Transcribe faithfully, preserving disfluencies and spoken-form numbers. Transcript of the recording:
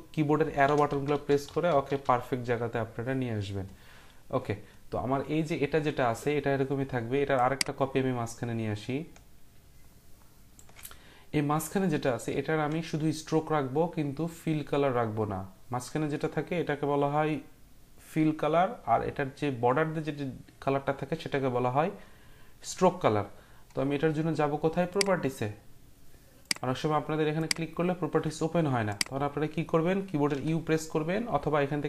কিবোর্ডের arrow বাটনগুলো press করে okay perfect জায়গাতে আপনারা নিয়ে আসবেন। ওকে, তো আমার এই যে এটা যেটা আছে এটা এরকমই থাকবে। এটার আরেকটা কপি আমি মাঝখানে নিয়ে আসি। এই মাঝখানে যেটা আছে এটার আমি শুধু স্ট্রোক রাখবো, কিন্তু ফিল কালার রাখবো না। মাঝখানে যেটা থাকে এটাকে বলা হয় ফিল কালার, আর এটার যে বর্ডার দিয়ে যে কালারটা থাকে সেটাকে বলা হয় স্ট্রোক কালার। তো আমি এটার জন্য যাব কোথায়? প্রপার্টিসে। অনেক সময় আপনাদের এখানে ক্লিক করলে প্রপার্টিস ওপেন হয় না, তখন আপনারা কি করবেন? কিবোর্ডের ইউ প্রেস করবেন, অথবা এখান থেকে